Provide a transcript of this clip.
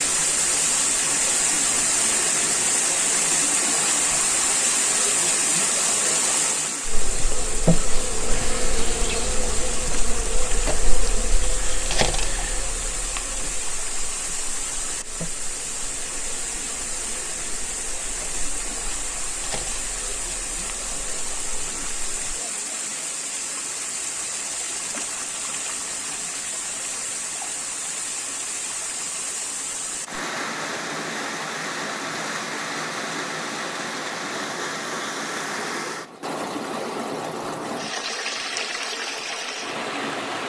(no speech)